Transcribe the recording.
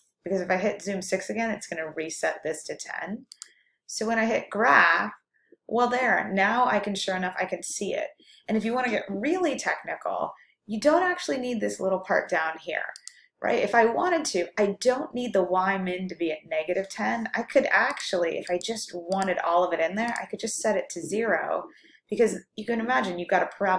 because if I hit zoom 6 again, it's going to reset this to 10. So when I hit graph, well, there, now I can, sure enough, I can see it. And if you want to get really technical, you don't actually need this little part down here, right? If I wanted to, I don't need the y min to be at -10. I could actually, if I just wanted all of it in there, I could just set it to 0, because you can imagine you've got a